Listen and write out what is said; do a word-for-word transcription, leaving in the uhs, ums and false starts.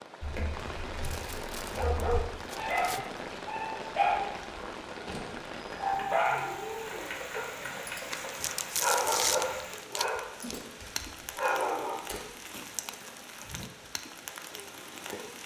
(no speech)